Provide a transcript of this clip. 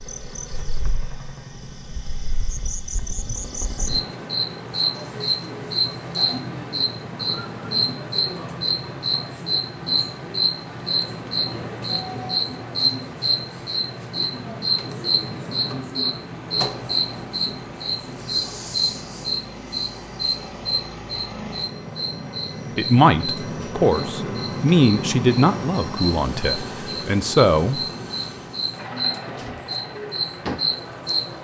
It might, of course, mean she did not love Kulon Tip, and so...